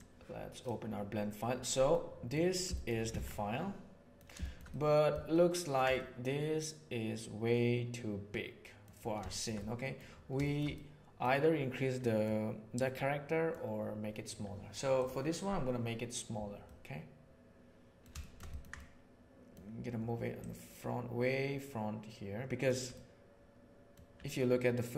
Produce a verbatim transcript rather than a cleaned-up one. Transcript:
let's open our blend file. So this is the file, but looks like this is way too big for our scene. Okay, we either increase the the character or make it smaller. So for this one, I'm gonna make it smaller. Okay, I'm gonna move it on the front, way front here, because if you look at the